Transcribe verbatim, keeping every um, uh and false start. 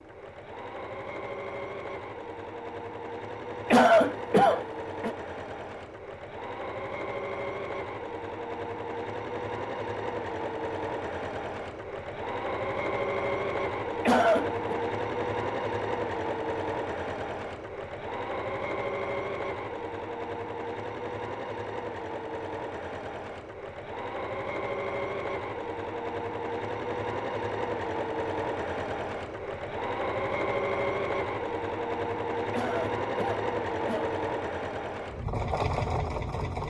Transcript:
(no speech)